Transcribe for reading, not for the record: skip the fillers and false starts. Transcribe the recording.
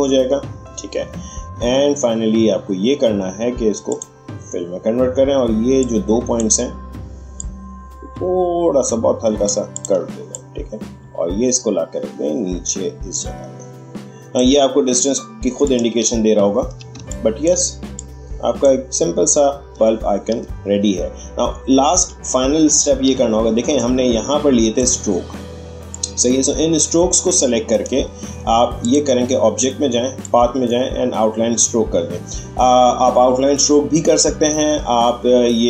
हो जाएगा, ठीक है। एंड फाइनली आपको ये करना है कि इसको फिल में कन्वर्ट करें और ये जो 2 पॉइंट्स हैं थोड़ा सा बहुत हल्का सा कर्व देगा, ठीक है, और ये इसको ला कर रख दें नीचे इस जगह पे। ये आपको डिस्टेंस की खुद इंडिकेशन दे रहा होगा, बट यस आपका एक सिंपल सा बल्ब आइकन रेडी है। लास्ट फाइनल स्टेप ये करना होगा, देखें हमने यहाँ पर लिए थे स्ट्रोक, सही है। सो इन स्ट्रोक्स को सेलेक्ट करके आप ये करें कि ऑब्जेक्ट में जाएं, पाथ में जाएं एंड आउटलाइन स्ट्रोक कर दें। आप आउटलाइन स्ट्रोक भी कर सकते हैं, आप ये